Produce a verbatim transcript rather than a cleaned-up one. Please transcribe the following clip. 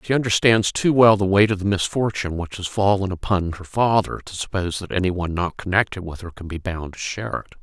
She understands too well the weight of the misfortune which has fallen upon her father to suppose that anyone not connected with her can be bound to share it.